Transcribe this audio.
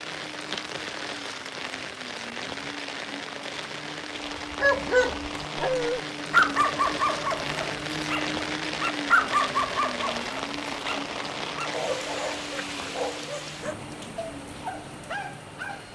(no speech)